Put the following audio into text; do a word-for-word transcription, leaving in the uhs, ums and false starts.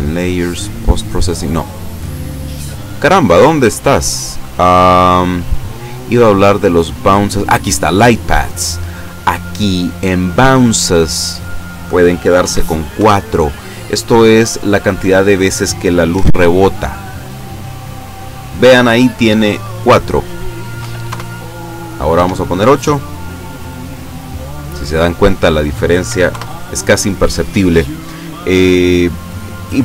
Layers, post-processing, no. Caramba, ¿dónde estás? Um, iba a hablar de los bounces. Aquí está, light paths. Aquí en bounces pueden quedarse con cuatro. Esto es la cantidad de veces que la luz rebota. Vean, ahí tiene cuatro. Ahora vamos a poner ocho. Si se dan cuenta, la diferencia es casi imperceptible. Eh,